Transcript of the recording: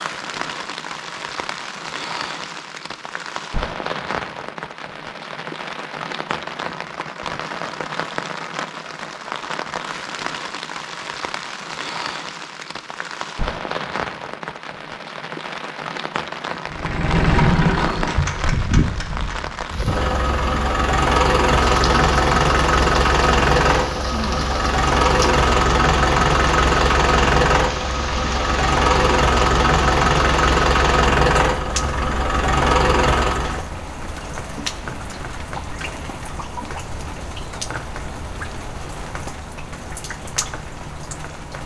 (no speech)